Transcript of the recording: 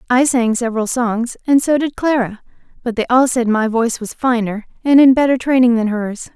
I sang several songs, and so did Clara, but they all said my voice was finer and in better training than hers.